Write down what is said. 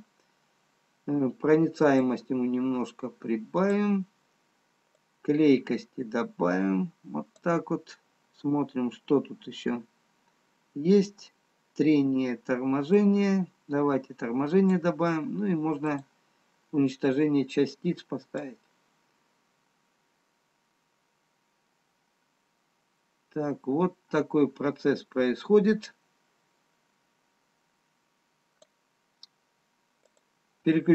Проницаемость ему немножко прибавим. Клейкости добавим. Вот так вот. Смотрим, что тут еще есть. Трение, торможение. Давайте торможение добавим. Ну и можно уничтожение частиц поставить. Так, вот такой процесс происходит.